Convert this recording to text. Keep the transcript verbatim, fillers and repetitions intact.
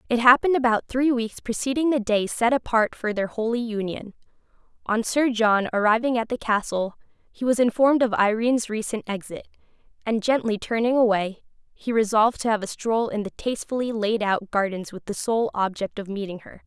It happened about three weeks preceding the day set apart for their holy union. On Sir John arriving at the castle, he was informed of Irene's recent exit, and gently turning away, he resolved to have a stroll in the tastefully laid-out gardens with the sole object of meeting her.